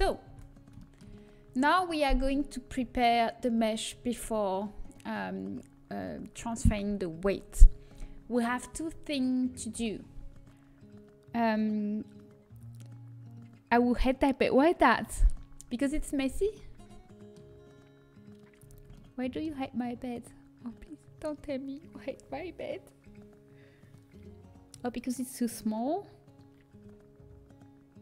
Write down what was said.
So now we are going to prepare the mesh before transferring the weight. We have two things to do. I will head type it. Why that? Because it's messy? Why do you hate my bed? Oh, please don't tell me you hate my bed. Oh, because it's too small?